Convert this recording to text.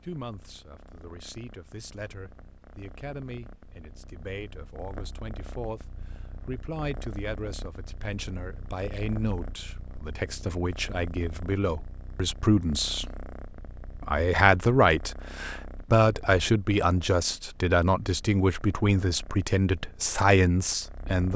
2 months after the receipt of this letter, the Academy, in its debate of August 24th, replied to the address of its pensioner by a note, the text of which I give below. Jurisprudence. I had the right, but I should be unjust did I not distinguish between this pretended science and